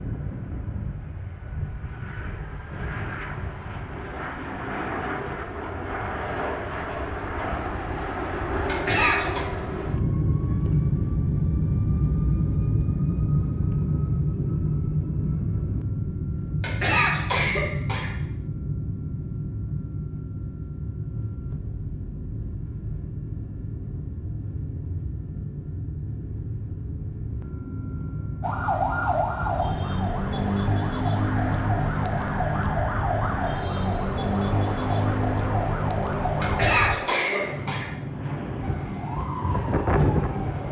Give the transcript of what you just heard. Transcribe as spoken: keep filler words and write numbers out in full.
(no speech)